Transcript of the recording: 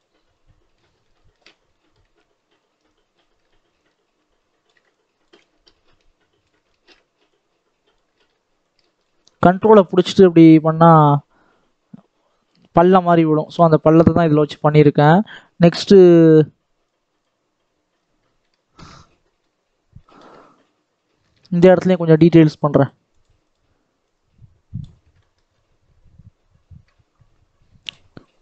கண்ட்ரோலை பிடிச்சிட்டு இப்படி பண்ணால் பள்ளம் மாதிரி விடும். ஸோ அந்த பள்ளத்தை தான் இதில் வச்சு பண்ணியிருக்கேன். நெக்ஸ்ட்டு இந்த இடத்துலையும் கொஞ்சம் டீட்டெயில்ஸ் பண்ணுறேன்.